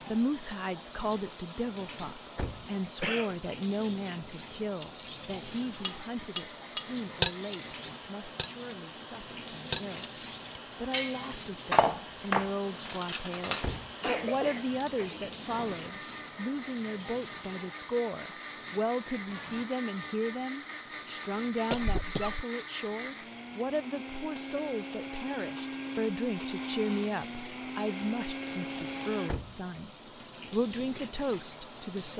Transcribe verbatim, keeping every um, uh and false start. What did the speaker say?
The Moosehides called it the Devil Fox, and swore that no man could kill, that he who hunted it soon or late must surely suffer some ill. But I laughed at them and their old squaw tales. But what of the others that followed, losing their boats by the score? Well could we see them and hear them, strung down that desolate shore? What of the poor souls that perished for a drink to cheer me up? I've mushed since the early sun. We'll drink a toast to the